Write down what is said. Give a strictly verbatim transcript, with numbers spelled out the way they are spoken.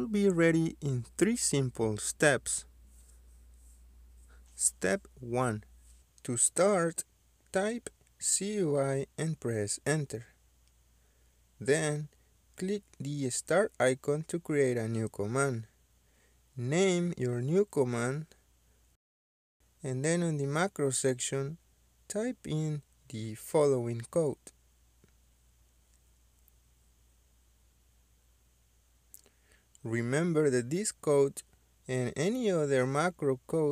You'll be ready in three simple steps. Step one. To start, type C U I and press enter. Then, click the start icon to create a new command. Name your new command, and then on the macro section, type in the following code. Remember that this code and any other macro code